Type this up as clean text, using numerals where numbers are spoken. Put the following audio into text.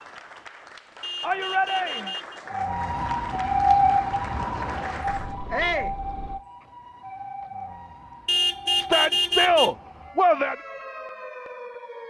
Are you ready? Hey! Stand still! Well then...